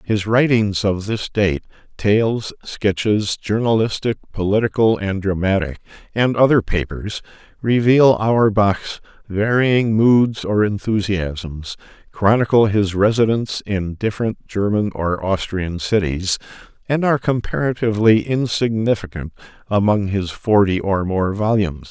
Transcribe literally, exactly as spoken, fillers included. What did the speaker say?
His writings of this date, tales, sketches, journalistic, political, and dramatic, and other papers, reveal Auerbach's varying moods or enthusiasms, chronicle his residence in different German or Austrian cities, and are comparatively insignificant among his forty or more volumes.